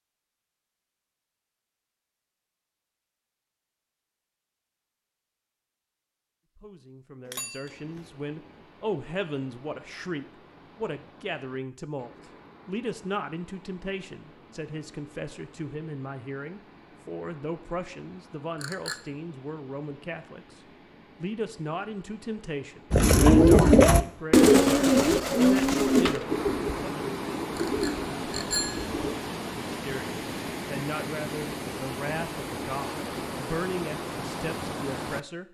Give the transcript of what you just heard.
Posing from their exertions when, oh heavens, what a shriek, what a gathering tumult. Lead us not into temptation, said his confessor to him in my hearing, for, though Prussians, the von Harrelsteins were Roman Catholics. Lead us not into temptation. And not rather the wrath of God, burning at the steps of the oppressor,